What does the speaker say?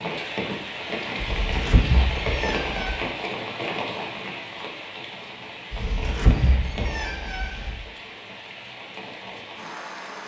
(no speech)